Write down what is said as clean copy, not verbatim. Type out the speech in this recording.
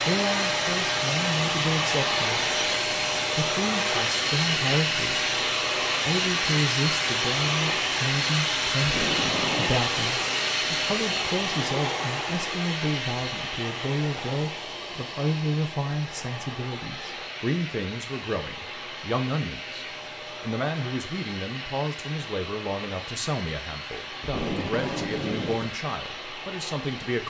They are first mathematical objectives. The form has strong characters, able to resist the downward changing temperature about them. The colored cause result in an estimable value to a boy or girl of over-refined sensibilities. Green things were growing, young onions, and the man who was weeding them paused from his labor long enough to sell me a handful. The bread to give the newborn child, but is something to be